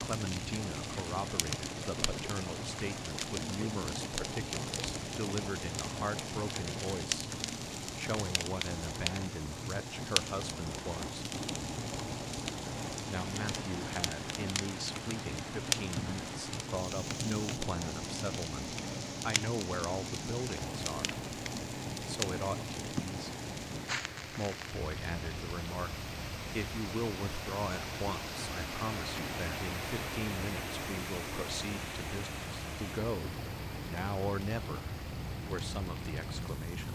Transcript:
Clementina corroborated the paternal statement with numerous particulars, delivered in a heartbroken voice, showing what an abandoned wretch her husband was. Now Matthew had, in these fleeting 15 minutes, thought up no plan of settlement. I know where all the buildings are, so it ought to be easy. Maltboy added the remark, "If you will withdraw at once, I promise you that in 15 minutes we will proceed to business." To go, now or never, were some of the exclamations.